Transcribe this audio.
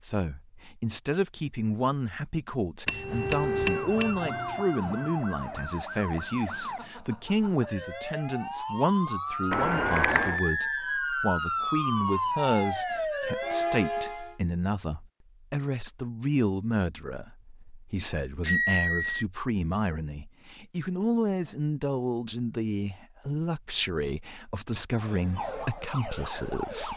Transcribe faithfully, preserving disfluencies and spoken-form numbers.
So, instead of keeping one happy court and dancing all night through in the moonlight as his fairies used, the king with his attendants wandered through one part of the wood, while the queen with hers kept state in another. "Arrest the real murderer," he said with an air of supreme irony. "You can always indulge in the luxury of discovering accomplices."